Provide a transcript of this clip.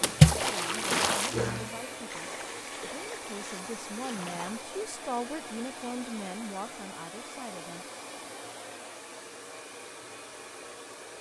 Of this one man, 2 stalwart uniformed men walked on either side of him.